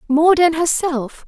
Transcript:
Morden herself